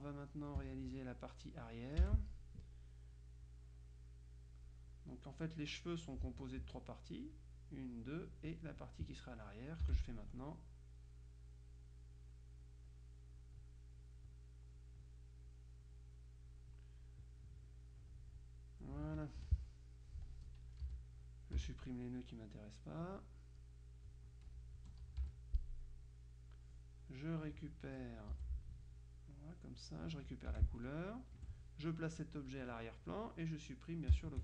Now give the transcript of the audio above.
On va maintenant réaliser la partie arrière. Donc en fait les cheveux sont composés de 3 parties, 1, 2 et la partie qui sera à l'arrière que je fais maintenant. Voilà. Je supprime les nœuds qui ne m'intéressent pas. Je récupère, voilà, comme ça, je récupère la couleur. Je place cet objet à l'arrière-plan et je supprime bien sûr le